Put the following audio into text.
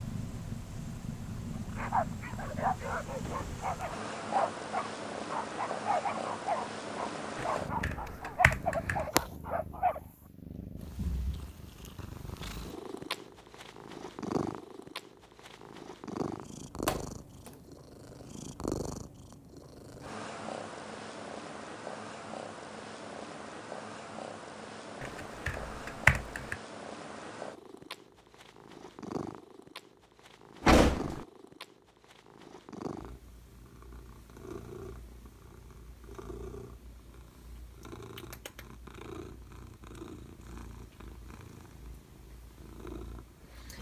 (no speech)